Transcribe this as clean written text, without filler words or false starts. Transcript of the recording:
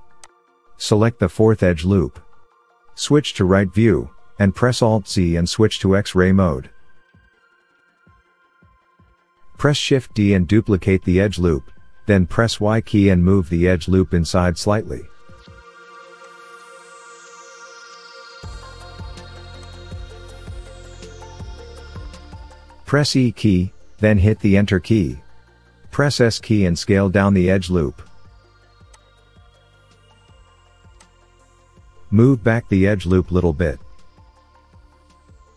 Select the fourth edge loop. Switch to right view, and press Alt-Z and switch to X-ray mode. Press Shift-D and duplicate the edge loop, then press Y key and move the edge loop inside slightly. Press E key, then hit the Enter key. Press S key and scale down the edge loop. Move back the edge loop little bit.